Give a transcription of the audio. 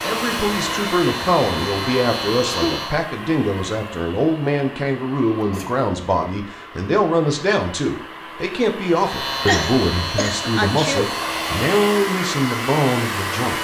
Every police trooper in the colony will be after us like a pack of dingoes after an old man kangaroo when the ground's boggy, and they'll run us down, too. They can't be awful. The bullet had passed through the muscle, narrowly missing the bone of the joint.